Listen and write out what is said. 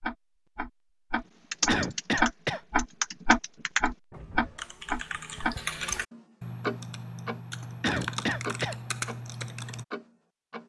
(no speech)